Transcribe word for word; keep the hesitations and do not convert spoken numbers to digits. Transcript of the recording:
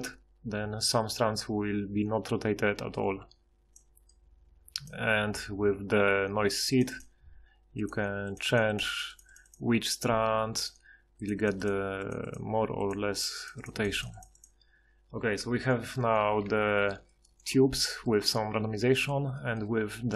then some strands will be not rotated at all. And with the noise seed, you can change which strands will get the more or less rotation. Okay, so we have now the tubes with some randomization and with